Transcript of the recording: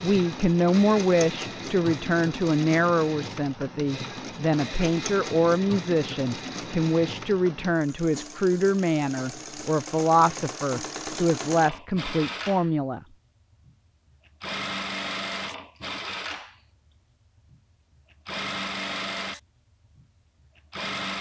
We can no more wish to return to a narrower sympathy than a painter or a musician can wish to return to his cruder manner, or a philosopher to his less complete formula.